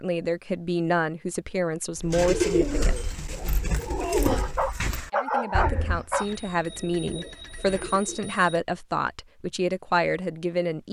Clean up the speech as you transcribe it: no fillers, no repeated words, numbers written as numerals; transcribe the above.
there could be none whose appearance was more significant. Everything about the Count seemed to have its meaning, for the constant habit of thought which he had acquired had given an